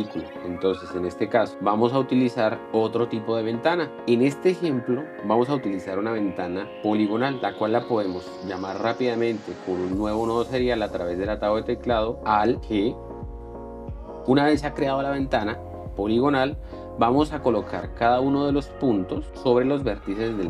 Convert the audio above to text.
Entonces, en este caso, vamos a utilizar otro tipo de ventana. En este ejemplo, vamos a utilizar una ventana poligonal, la cual la podemos llamar rápidamente con un nuevo nodo serial a través del atado de teclado al G. Una vez se ha creado la ventana poligonal, vamos a colocar cada uno de los puntos sobre los vértices de